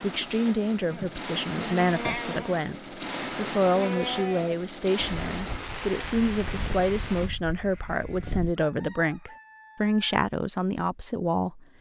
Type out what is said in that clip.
The extreme danger of her position was manifest at a glance. The soil on which she lay was stationary, but it seemed as if the slightest motion on her part would send it over the brink. Burning shadows on the opposite wall